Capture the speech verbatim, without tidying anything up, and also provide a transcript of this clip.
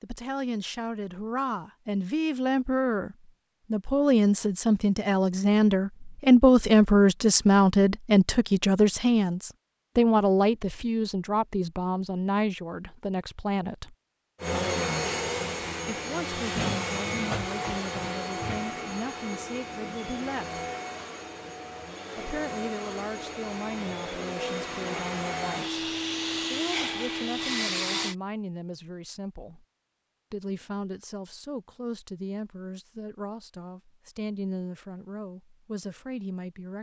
The battalion shouted "Hurrah!" and "Vive l'Empereur!" Napoleon said something to Alexander, and both Emperors dismounted and took each other's hands. They want to light the fuse and drop these bombs on Nyjord, the next planet. If once we get involved in arguing about everything, nothing sacred will be left. Apparently there were large-scale mining operations carried on here once. The world is rich enough in minerals, and mining them is very simple. Italy found itself so close to the emperors that Rostov, standing in the front row, was afraid he might be recognized.